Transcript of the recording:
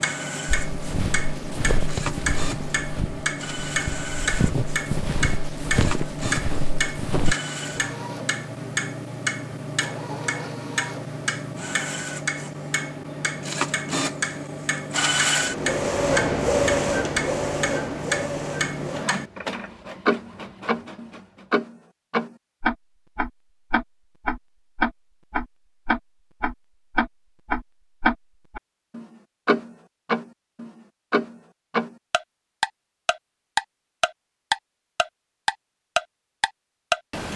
(no speech)